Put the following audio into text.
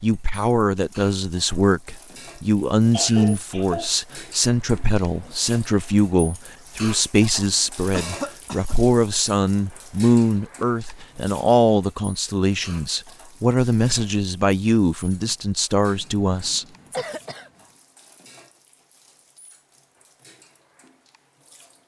You power that does this work. You unseen force, centripetal, centrifugal, through spaces spread, rapport of sun, moon, earth, and all the constellations. What are the messages by you from distant stars to us?